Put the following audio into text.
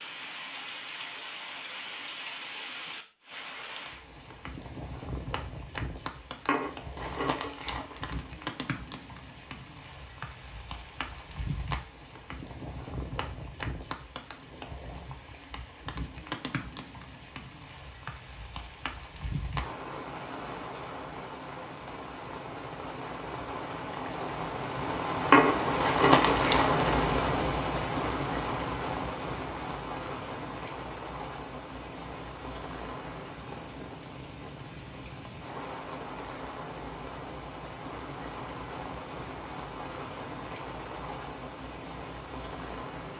(no speech)